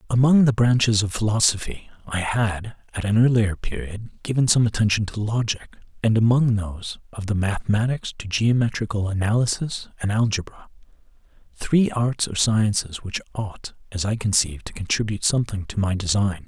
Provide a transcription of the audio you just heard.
Among the branches of philosophy, I had, at an earlier period, given some attention to logic, and among those, of the mathematics to geometrical analysis and algebra. 3 arts or sciences which ought, as I conceive, to contribute something to my design.